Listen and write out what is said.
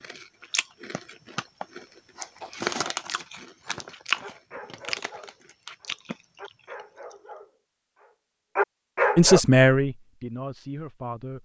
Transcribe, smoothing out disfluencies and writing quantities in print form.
Princess Mary did not see her father